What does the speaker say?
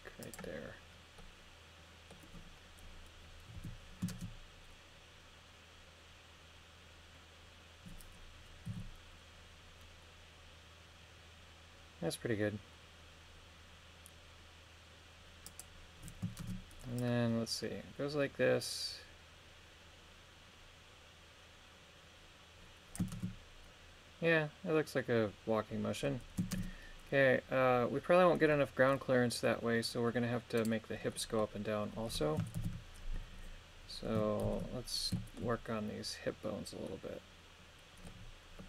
right there. That's pretty good. And then let's see, it goes like this. Yeah, it looks like a walking motion. Okay, we probably won't get enough ground clearance that way, so we're going to have to make the hips go up and down also. So let's work on these hip bones a little bit.